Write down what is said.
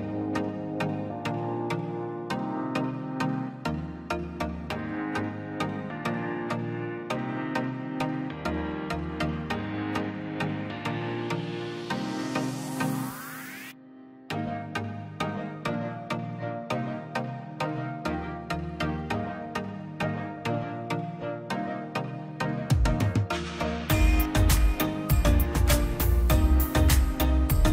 (no speech)